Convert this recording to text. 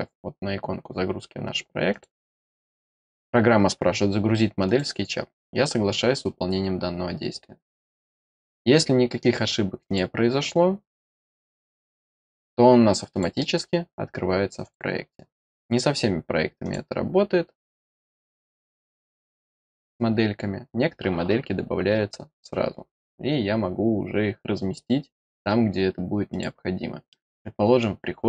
Вот на иконку загрузки в наш проект. Программа спрашивает загрузить модель SketchUp. Я соглашаюсь с выполнением данного действия. Если никаких ошибок не произошло, то он у нас автоматически открывается в проекте. Не со всеми проектами это работает. С модельками. Некоторые модельки добавляются сразу. И я могу уже их разместить там, где это будет необходимо. Предположим, в приходе